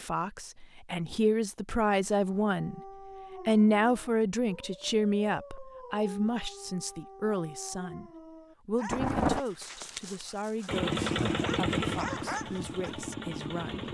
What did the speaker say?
Fox, "and here is the prize I've won. And now for a drink to cheer me up. I've mushed since the early sun. We'll drink a toast to the sorry ghost of the fox whose race is run."